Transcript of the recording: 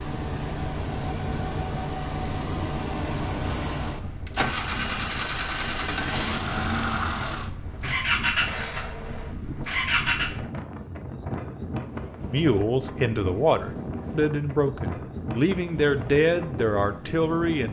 Mules into the water, dead and broken, leaving their dead, their artillery, and